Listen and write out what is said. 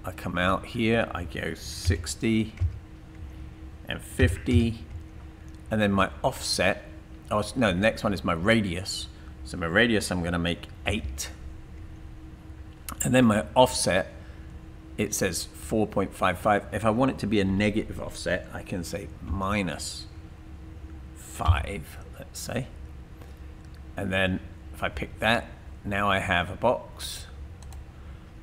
I come out here, I go 60 and 50, and then my offset, oh no, the next one is my radius. So my radius I'm going to make 8, and then my offset, it says 4.55. If I want it to be a negative offset, I can say -5, let's say. And then if I pick that, now I have a box